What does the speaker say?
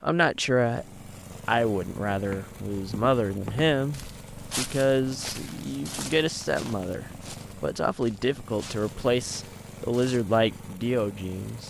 I'm not sure I wouldn't rather lose mother than him, because you can get a stepmother, but it's awfully difficult to replace the lizard-like Diogenes.